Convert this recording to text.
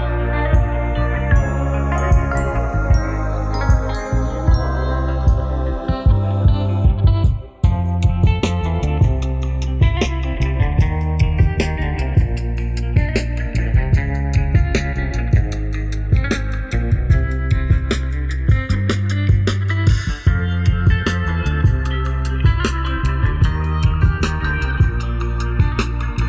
(no speech)